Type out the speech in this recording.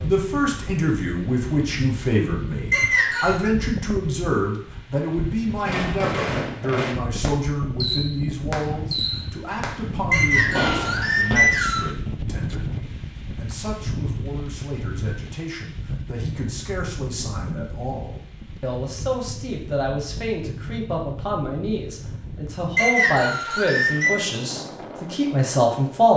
The first interview with which you favored me, I ventured to observe that it would be my endeavor, during my sojourn within these walls, to act upon the advice the magistrate tendered me. And such was Warder Slater's agitation that he could scarcely sign at all. The hill was so steep that I was fain to creep up upon my knees, and to hold by twigs and bushes, to keep myself from falling.